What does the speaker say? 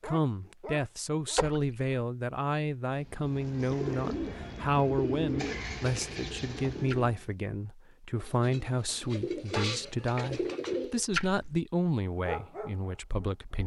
Come, death so subtly veiled that I thy coming know not how or when, lest it should give me life again, to find how sweet it is to die. This is not the only way in which public opinion